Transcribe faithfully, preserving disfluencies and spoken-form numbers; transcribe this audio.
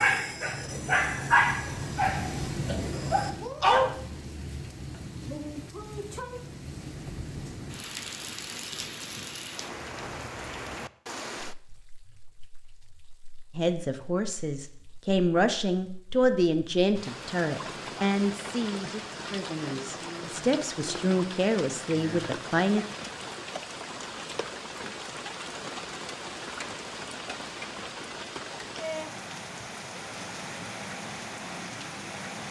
Heads of horses came rushing toward the enchanted turret and seized its prisoners. Steps were strewn carelessly with the finest.